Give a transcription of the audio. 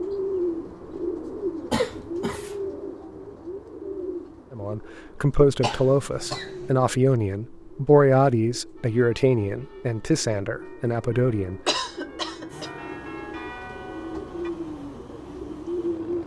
composed of Telephus, an Ophionian, Boreades, a Eurytanian, and Tisander, an Apododian.